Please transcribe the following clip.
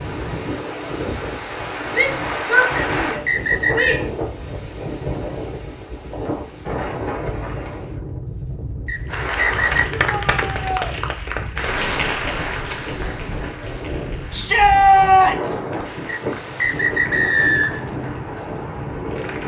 Please!